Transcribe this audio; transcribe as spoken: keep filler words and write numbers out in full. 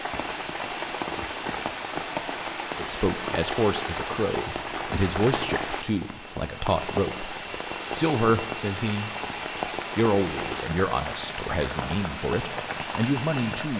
It spoke as hoarse as a crow, and his voice shook, too, like a taut rope. "Silver," says he, "you're old, and you're honest, or has the mien for it, and you've money, too,